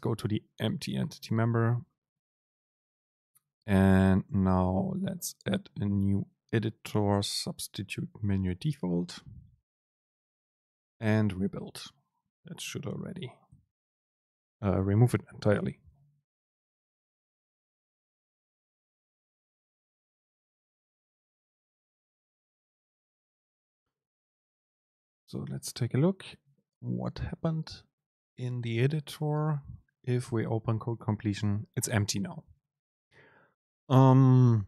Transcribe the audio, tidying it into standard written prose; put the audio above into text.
go to the empty entity member. And now let's add a new editor, substitute menu default, and rebuild. That should already remove it entirely. So let's take a look what happened in the editor. If we open code completion, it's empty now.